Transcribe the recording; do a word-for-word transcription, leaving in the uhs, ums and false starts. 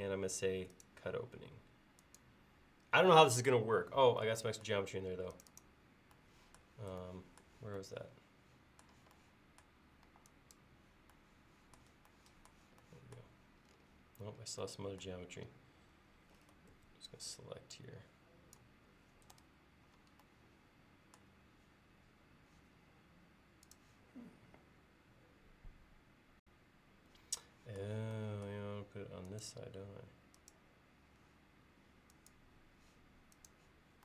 And I'm going to say cut opening. I don't know how this is going to work. Oh, I got some extra geometry in there, though. Um, where was that? There we go. Nope, I still have some other geometry. Just going to select here. Oh, you want to put it on this side, don't I?